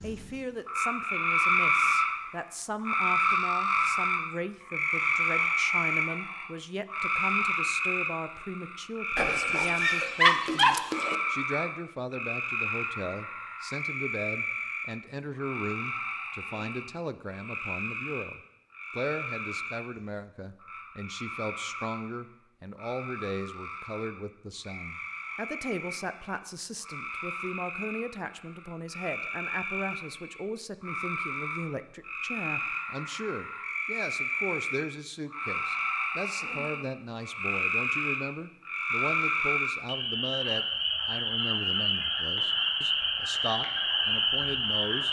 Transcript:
A fear that something was amiss, that some aftermath, some wraith of the dread Chinaman was yet to come to disturb our premature peace began to haunt me. She dragged her father back to the hotel, sent him to bed, and entered her room to find a telegram upon the bureau. Claire had discovered America, and she felt stronger, and all her days were colored with the sun. At the table sat Platt's assistant, with the Marconi attachment upon his head, an apparatus which always set me thinking of the electric chair. I'm sure. Yes, of course, there's his suitcase. That's the car of that nice boy, don't you remember? The one that pulled us out of the mud at, I don't remember the name of the place, a stop, an appointed nose,